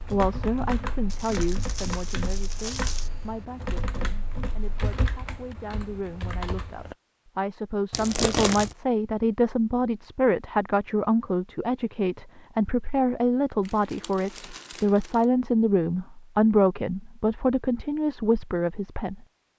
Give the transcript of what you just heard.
Well, sir, I couldn't tell you, said Morton nervously. My back was turned, and it was halfway down the room when I looked up. I suppose some people might say that a disembodied spirit had got your uncle to educate and prepare a little body for it." There was silence in the room, unbroken but for the continuous whisper of his pen.